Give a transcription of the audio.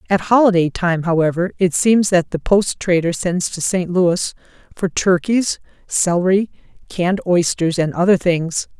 At holiday time, however, it seems that the Post trader sends to St. Louis for turkeys, celery, canned oysters, and other things